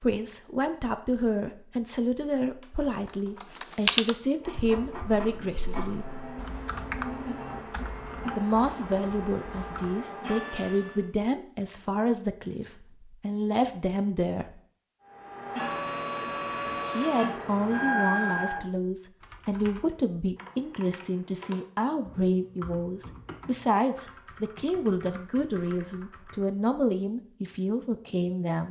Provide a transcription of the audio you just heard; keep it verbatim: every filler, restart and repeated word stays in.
Prince went up to her and saluted her politely, and she received him very graciously. The most valuable of these they carried with them as far as the cliff, and left them there. He had only one life to lose, and it would be interesting to see how brave he was. Besides, the king would have good reason to ennoble him if he overcame them.